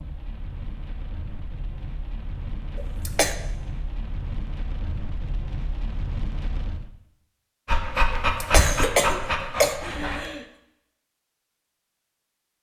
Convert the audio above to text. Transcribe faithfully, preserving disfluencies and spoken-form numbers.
(no speech)